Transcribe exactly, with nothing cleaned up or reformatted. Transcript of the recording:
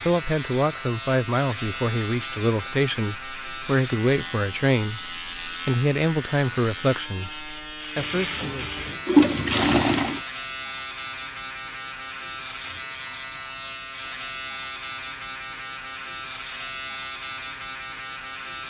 Philip had to walk some five miles before he reached a little station where he could wait for a train, and he had ample time for reflection. At first he was...